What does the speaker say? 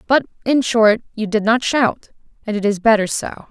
But, in short, you did not shout, and it is better so.